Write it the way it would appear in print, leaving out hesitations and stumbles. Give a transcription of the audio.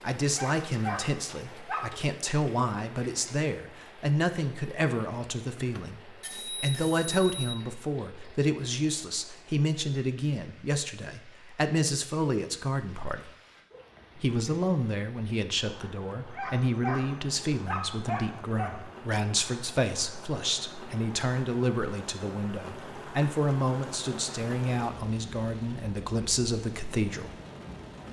I dislike him intensely. I can't tell why, but it's there, and nothing could ever alter the feeling. And though I told him before that it was useless, he mentioned it again yesterday at Mrs. Folliot's garden party. He was alone there when he had shut the door, and he relieved his feelings with a deep groan. Ransford's face flushed, and he turned deliberately to the window, and for a moment stood staring out on his garden and the glimpses of the cathedral.